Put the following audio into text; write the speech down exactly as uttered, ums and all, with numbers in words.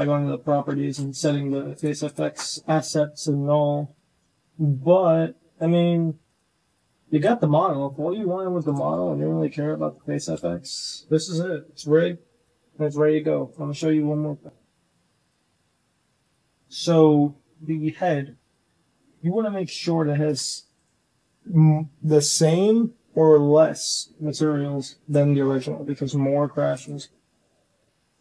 going to the properties and setting the FaceFX assets and all. But, I mean, you got the model. If all you wanted was the model and you didn't really care about the FaceFX, this is it. It's rigged and it's ready to go. I'm going to show you one more thing. So, the head, you want to make sure that it has the same or less materials than the original, because more crashes.